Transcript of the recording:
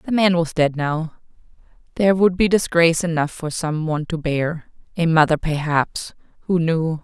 The man was dead now. There would be disgrace enough for someone to bear, a mother perhaps, who knew